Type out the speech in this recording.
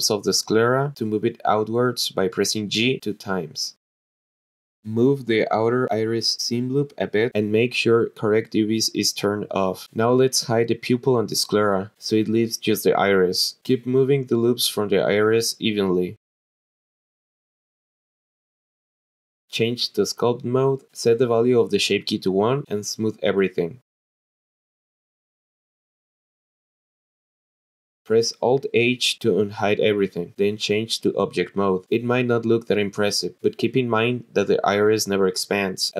of the sclera to move it outwards by pressing G 2 times. Move the outer iris seam loop a bit and make sure correct UVs is turned off. Now let's hide the pupil on the sclera, so it leaves just the iris. Keep moving the loops from the iris evenly. Change the sculpt mode, set the value of the shape key to 1 and smooth everything. Press Alt-H to unhide everything, then change to object mode. It might not look that impressive, but keep in mind that the iris never expands,